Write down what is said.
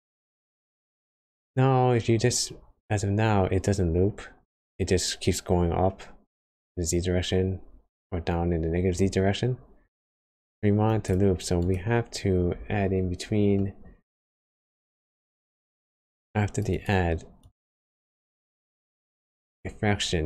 No, if you just, as of now, it doesn't loop. It just keeps going up in the Z direction or down in the negative Z direction. We want it to loop, so we have to add in between, after the add, a fraction